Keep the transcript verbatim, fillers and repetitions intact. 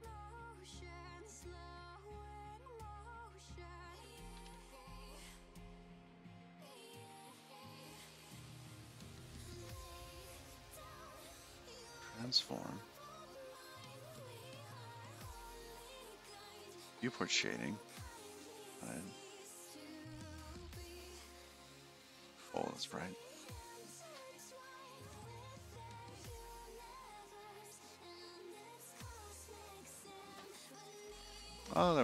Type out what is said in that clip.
Motion, slowing motion. Transform. Viewport shading. Right. Oh, that's bright. Oh, there